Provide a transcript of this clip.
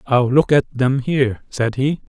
"Oh, look at them here," said he.